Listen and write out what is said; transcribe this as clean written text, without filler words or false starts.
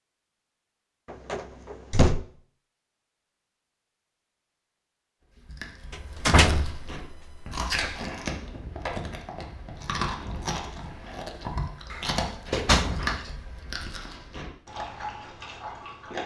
(no speech)